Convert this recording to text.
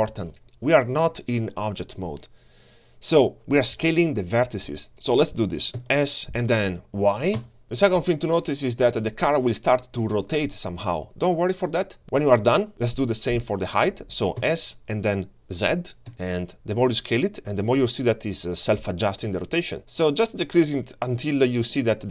important. We are not in object mode. So we are scaling the vertices. So let's do this. S and then Y. The second thing to notice is that the car will start to rotate somehow. Don't worry for that. When you are done, let's do the same for the height. So S and then Z. And the more you scale it, and the more you see that is self-adjusting the rotation. So just decrease it until you see that